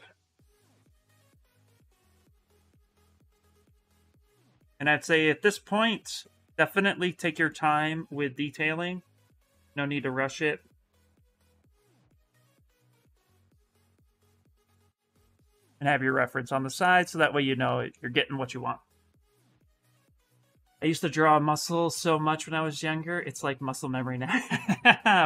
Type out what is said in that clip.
And I'd say at this point, definitely take your time with detailing. No need to rush it. And have your reference on the side, so that way you know you're getting what you want. I used to draw muscle so much when I was younger, it's like muscle memory now.